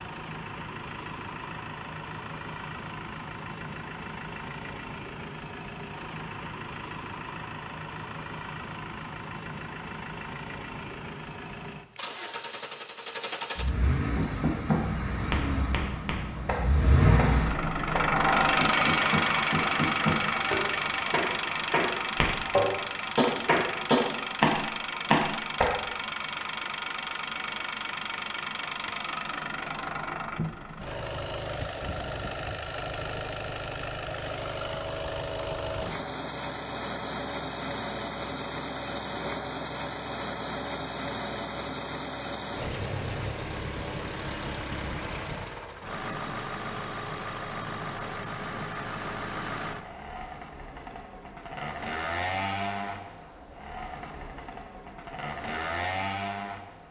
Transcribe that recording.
(no speech)